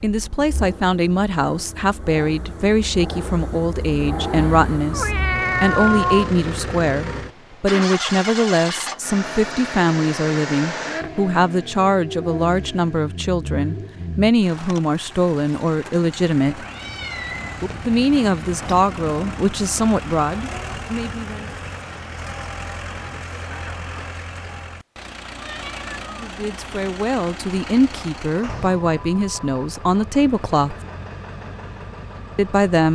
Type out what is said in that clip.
In this place I found a mud house, half buried, very shaky from old age and rottenness, and only 8 meters square, but in which nevertheless some 50 families are living, who have the charge of a large number of children, many of whom are stolen or illegitimate. The meaning of this doggerel, which is somewhat broad, may be who bids farewell to the innkeeper by wiping his nose on the tablecloth. By them